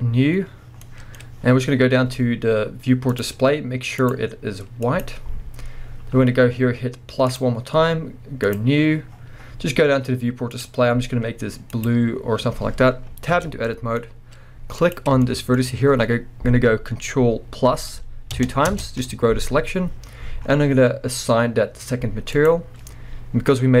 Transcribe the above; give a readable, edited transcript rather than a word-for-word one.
new, and we're just going to go down to the viewport display, make sure it is white. We're going to go here, hit plus one more time, go new, just go down to the viewport display. I'm just going to make this blue or something like that. Tab into edit mode, click on this vertex here, and I'm going to go Control plus 2 times just to grow the selection. And I'm going to assign that second material. And because we made